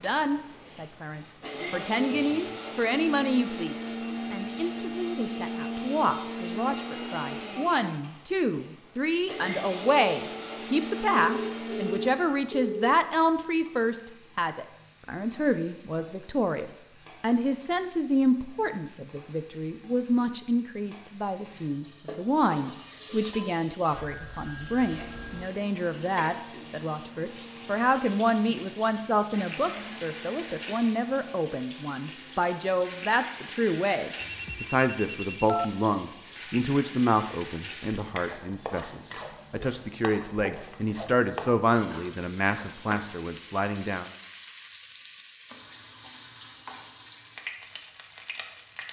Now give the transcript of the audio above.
"Done," said Clarence. "For 10 guineas, for any money you please." And instantly they set out to walk, as Rochfort cried, "1, 2, 3, and away! Keep the path, and whichever reaches that elm tree first has it." Clarence Hervey was victorious, and his sense of the importance of this victory was much increased by the fumes of the wine, which began to operate upon his brain. "No danger of that," said Rochfort, "for how can one meet with oneself in a book, Sir Philip, if one never opens one? By Jove, that's the true way." Besides this were the bulky lungs, into which the mouth opens, and the heart and its vessels. I touched the curate's leg, and he started so violently that a mass of plaster went sliding down.